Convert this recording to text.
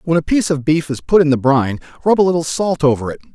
When a piece of beef is put in the brine, rub a little salt over it.